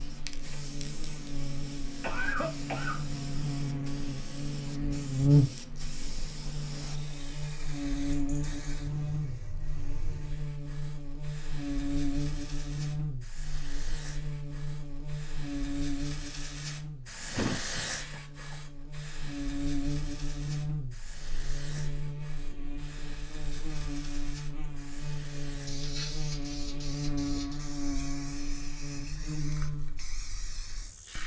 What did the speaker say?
(no speech)